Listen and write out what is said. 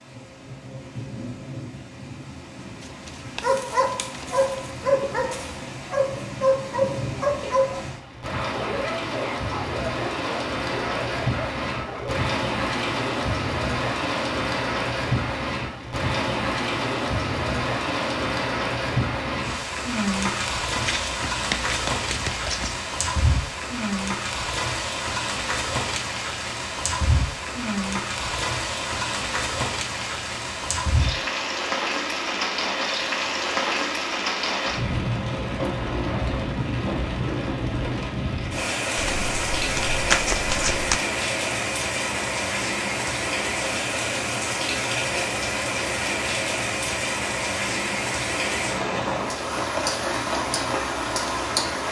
(no speech)